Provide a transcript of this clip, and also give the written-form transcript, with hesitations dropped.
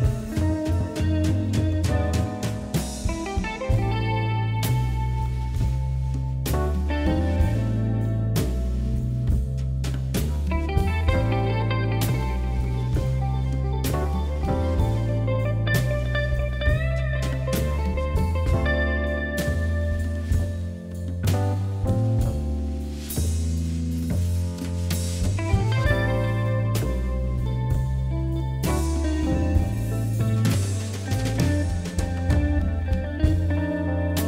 (no speech)